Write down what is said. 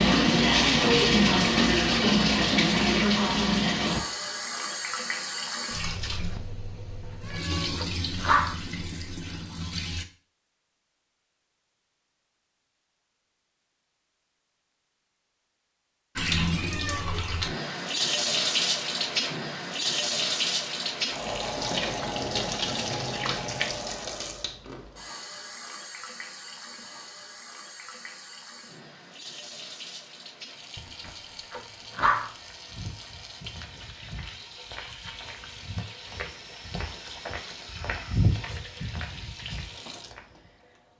(no speech)